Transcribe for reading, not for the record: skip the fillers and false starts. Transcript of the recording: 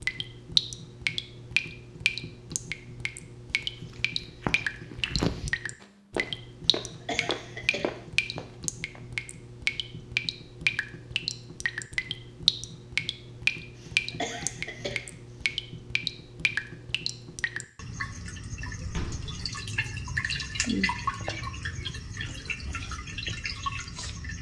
(no speech)